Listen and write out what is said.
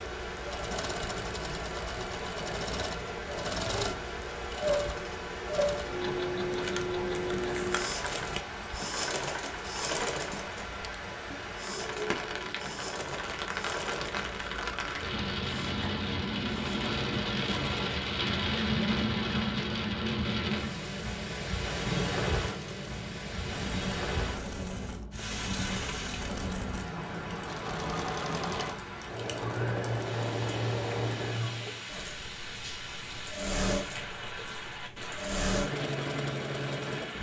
(no speech)